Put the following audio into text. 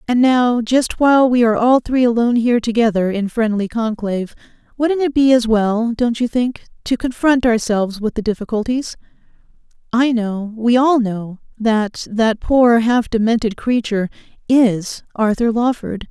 And now, just while we are all three alone here together in friendly conclave, wouldn't it be as well, don't you think, to confront ourselves with the difficulties? I know, we all know, that poor half-demented creature is Arthur Lawford.